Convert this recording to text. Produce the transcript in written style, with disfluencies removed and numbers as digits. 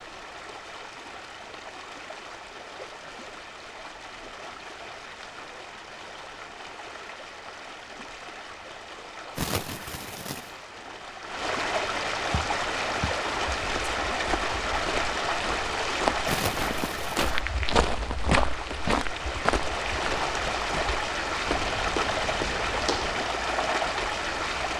(no speech)